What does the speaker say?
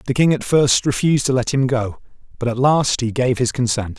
The king at first refused to let him go, but at last he gave his consent.